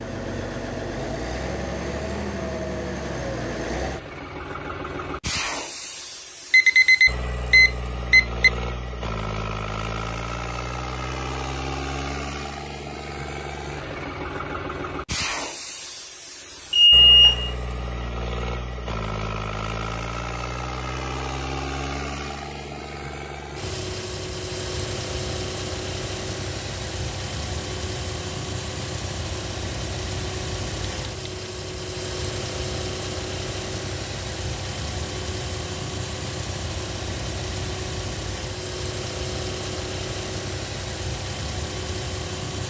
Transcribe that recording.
(no speech)